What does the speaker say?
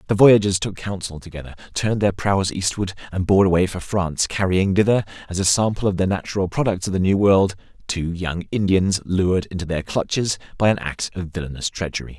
The voyagers took counsel together, turned their prows eastward, and bore away for France, carrying thither, as a sample of the natural products of the New World, 2 young Indians lured into their clutches by an act of villainous treachery.